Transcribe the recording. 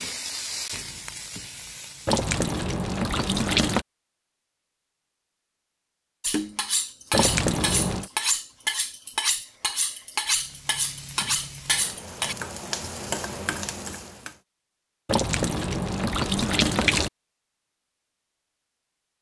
(no speech)